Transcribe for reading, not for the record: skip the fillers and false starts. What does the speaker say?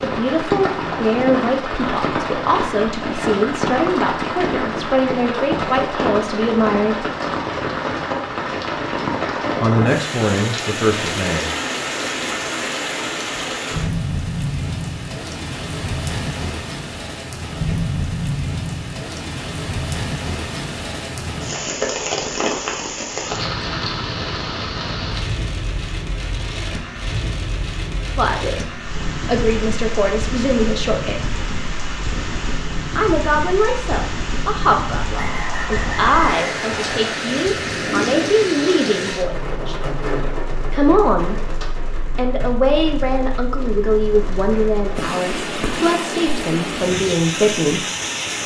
Beautiful, rare white peacocks were also to be seen strutting about the courtyard, spreading their great white tails to be admired. On the next morning, the 1st of May, Gladly, agreed Mr. Fortis, resuming his short game. I'm a goblin myself, a hobgoblin, and I want to take you on a relieving voyage. Come on. And away ran Uncle Wiggily with Wonderland Alice, who had saved him from being bitten.